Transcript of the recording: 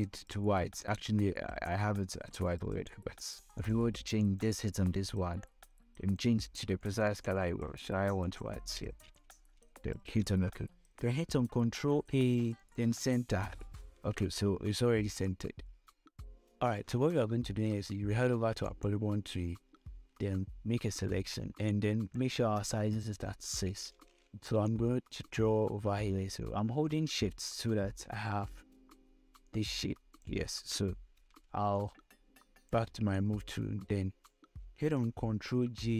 it to white. Actually, I have it to white already, but if you were to change this hit on this one, then change it to the precise color you want. So I want white here. The hit on Control A, then center. Okay, so it's already centered. Alright, so what we are going to do is you head over to our polygon tree, then make a selection, and then make sure our sizes is at 6. So I'm going to draw over here. So I'm holding Shift so that I have this shape. Yes, so I'll back to my move tool, then hit on Control G